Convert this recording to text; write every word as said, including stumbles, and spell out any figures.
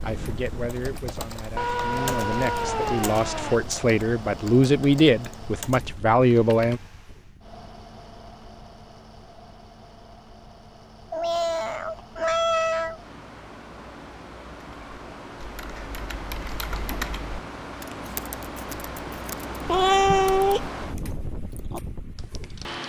I forget whether it was on that afternoon or the next that we lost Fort Slater, but lose it we did, with much valuable ammo.